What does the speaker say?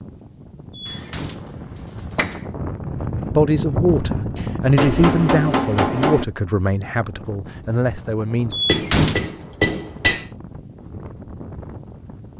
bodies of water, and it is even doubtful if water could remain habitable unless there were means